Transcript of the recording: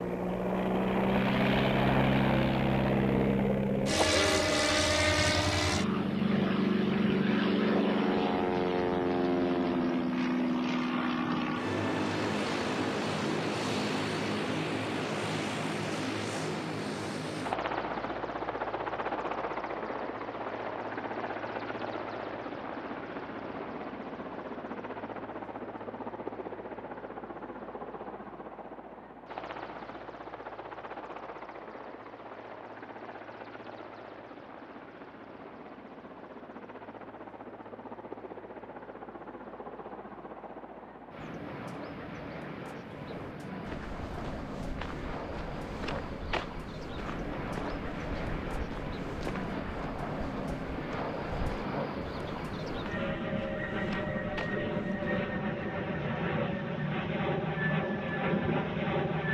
(no speech)